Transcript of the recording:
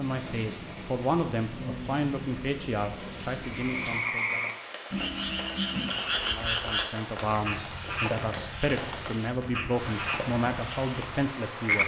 on my face, for one of them, a fine-looking patriarch, tried to give me comfort that life and strength of arms, and that our spirit could never be broken, no matter how defenseless we were.